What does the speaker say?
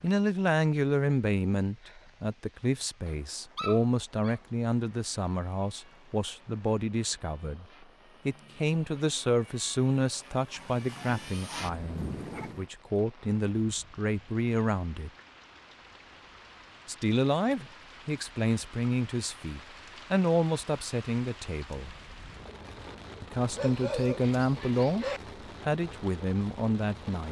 in a little angular embayment at the cliff's base, almost directly under the summer house, was the body discovered. It came to the surface soon as touched by the grappling iron, which caught in the loose drapery around it. "Still alive?" he explained, springing to his feet and almost upsetting the table. Accustomed to take a lamp along, had it with him on that night.